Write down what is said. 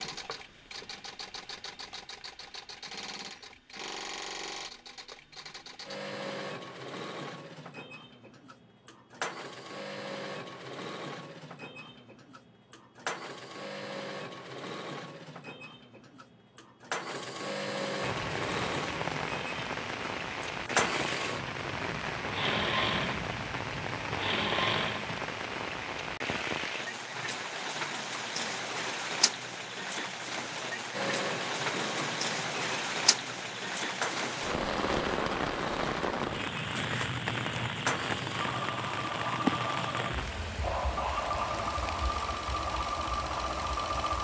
(no speech)